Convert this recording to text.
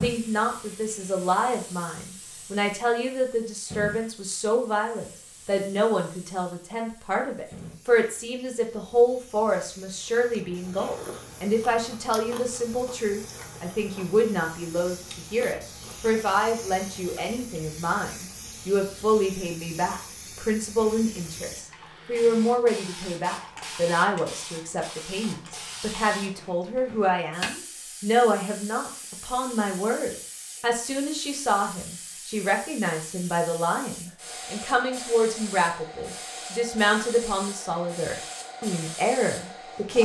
Think not that this is a lie of mine, when I tell you that the disturbance was so violent that no one could tell the 10th part of it, for it seemed as if the whole forest must surely be engulfed. And if I should tell you the simple truth, I think you would not be loath to hear it, for if I have lent you anything of mine, you have fully paid me back, principal and interest, for you were more ready to pay back than I was to accept the payments. But have you told her who I am? No, I have not, upon my word. As soon as she saw him, she recognized him by the lion, and coming towards him rapidly, dismounted upon the solid earth. In error, the king